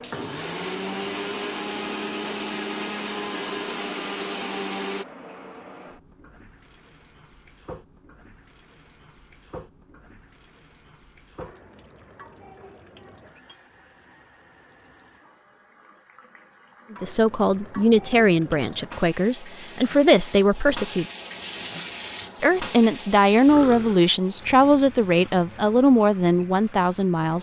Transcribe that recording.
The so-called Unitarian branch of Quakers, and for this they were persecuted. Earth in its diurnal revolutions travels at the rate of a little more than 1,000 miles